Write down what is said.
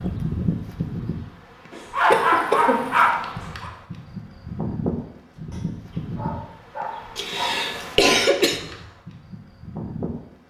(no speech)